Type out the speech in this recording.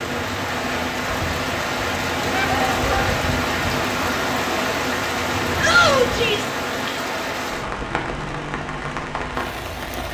Oh, jeez!